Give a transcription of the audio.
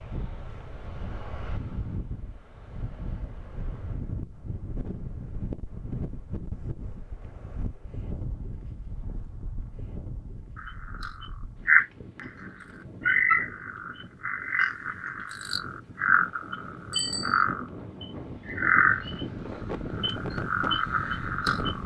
(no speech)